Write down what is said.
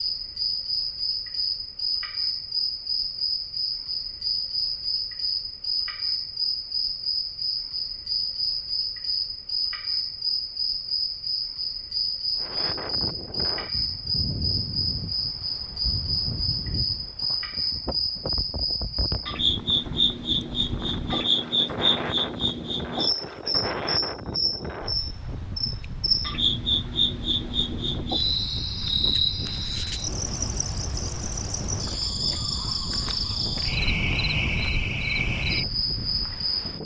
(no speech)